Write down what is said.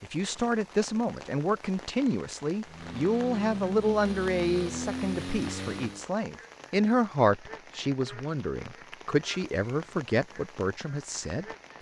If you start at this moment and work continuously, you'll have a little under a second apiece for each slave." In her heart she was wondering, could she ever forget what Bertram had said?